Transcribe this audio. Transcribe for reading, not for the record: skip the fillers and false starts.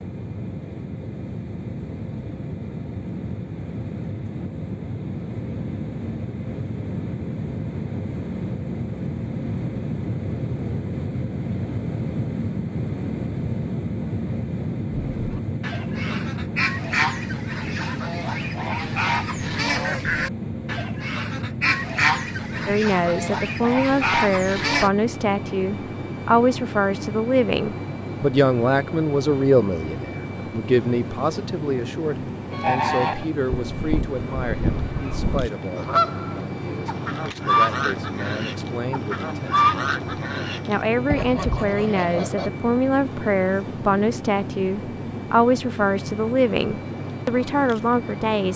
Mary knows that the formula of prayer, bonus statu, always refers to the living. But young Lackman was a real millionaire, McGivney positively assured him, and so Peter was free to admire him in spite of all that, which the rat-faced man explained with intensity. Now every antiquary knows that the formula of prayer, bonus statu, always refers to the living. The return of longer days